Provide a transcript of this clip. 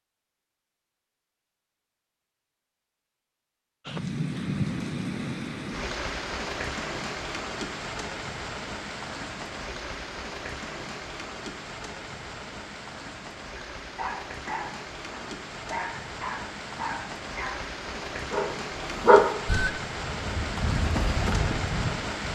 (no speech)